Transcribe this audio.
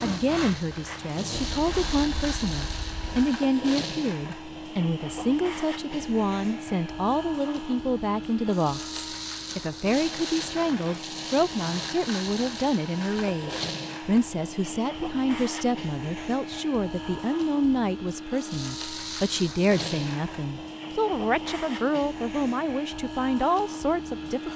Again in her distress she called upon Percinet, and again he appeared, and with a single touch of his wand sent all the little people back into the box. If a fairy could be strangled, Grognon certainly would have done it in her rage. The princess, who sat behind her stepmother, felt sure that the unknown knight was Percinet, but she dared say nothing. "So wretched a girl, for whom I wish to find all sorts of difficulties!"